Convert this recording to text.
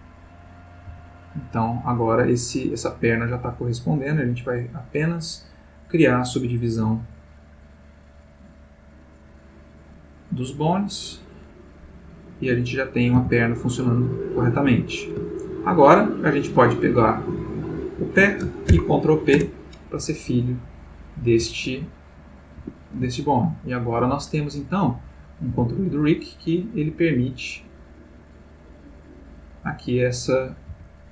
Então, agora essa perna já está correspondendo, a gente vai apenas criar a subdivisão dos bones e a gente já tem uma perna funcionando corretamente. Agora, a gente pode pegar o pé e Ctrl+P para ser filho deste bone. E agora nós temos, então, um controle do Rick que ele permite aqui essa